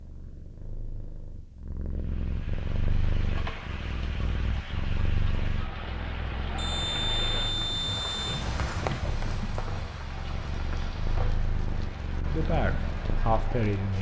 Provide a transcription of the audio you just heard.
After